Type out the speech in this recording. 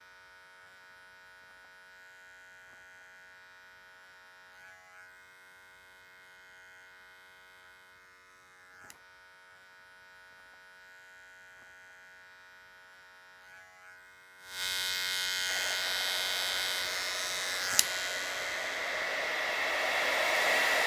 (no speech)